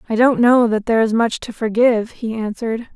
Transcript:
I don't know that there is much to forgive, he answered.